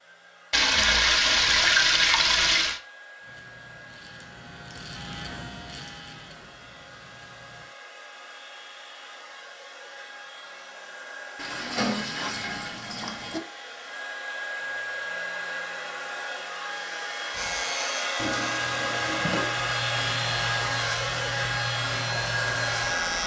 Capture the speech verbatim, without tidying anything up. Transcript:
(no speech)